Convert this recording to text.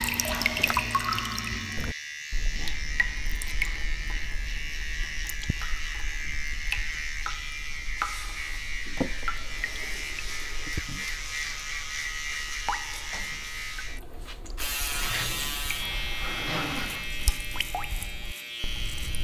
(no speech)